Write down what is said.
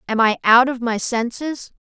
Am I out of my senses?